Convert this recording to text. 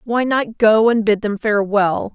Why not go and bid them farewell?